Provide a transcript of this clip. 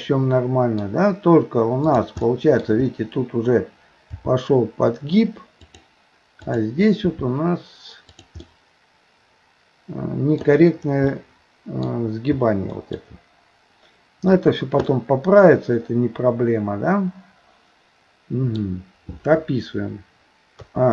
Всем нормально, да? Только у нас получается, видите, тут уже пошел подгиб, а здесь вот у нас некорректное сгибание вот это. Но это все потом поправится, это не проблема, да? Угу. Описываем.